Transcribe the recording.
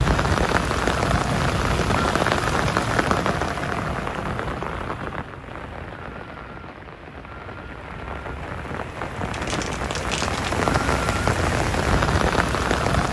(no speech)